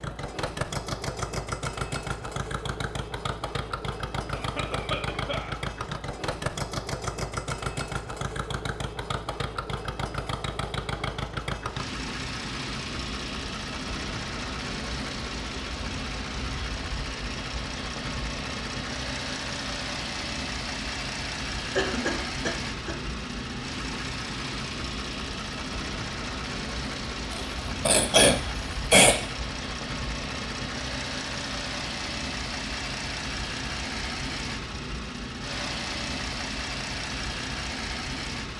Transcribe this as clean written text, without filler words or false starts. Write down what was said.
(no speech)